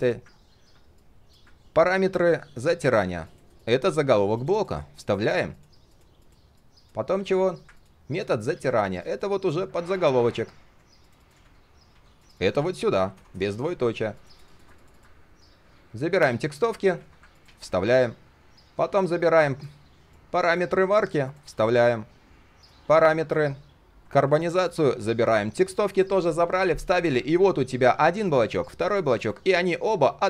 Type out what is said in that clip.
Параметры затирания. Это заголовок блока. Вставляем. Потом чего? Метод затирания. Это вот уже под заголовочек. Это вот сюда, без двоеточия. Забираем текстовки, вставляем. Потом забираем параметры варки, вставляем. Параметры карбонизацию забираем. Текстовки тоже забрали, вставили. И вот у тебя один блочок, второй блочок. И они оба